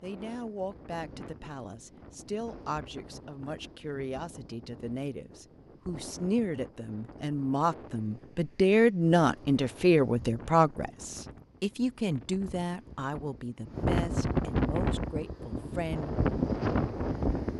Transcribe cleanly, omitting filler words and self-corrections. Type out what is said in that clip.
They now walked back to the palace, still objects of much curiosity to the natives, who sneered at them and mocked them, but dared not interfere with their progress. "If you can do that, I will be the best and most grateful friend